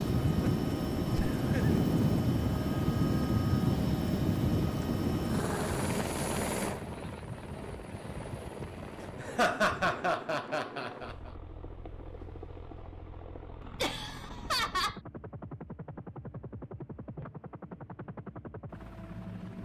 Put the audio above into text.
(no speech)